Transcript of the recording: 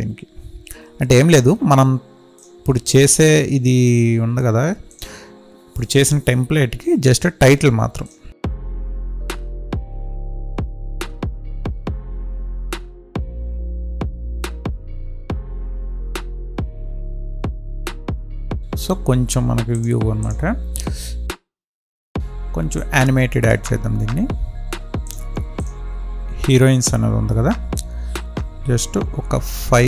దీనికి అంటే ఏం లేదు, మనం ఇప్పుడు చేసే ఇది ఉంది కదా, ఇప్పుడు చేసిన టెంప్లెట్కి జస్ట్ టైటిల్ మాత్రం. సో కొంచెం మనకి వ్యూ అన్నమాట, కొంచెం యానిమేటెడ్ యాడ్ చేద్దాం దీన్ని. హీరోయిన్స్ అనేది ఉంది కదా, జస్ట్ ఒక 5